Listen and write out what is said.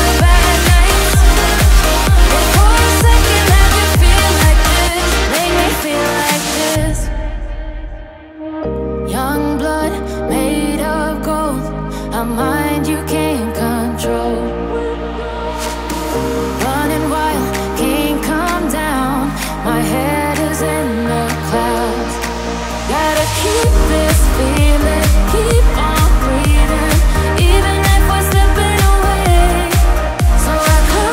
A mind you can't control, running wild, can't come down. My head is in the clouds. Gotta keep this feeling, keep on breathing, even if we're slipping away. So I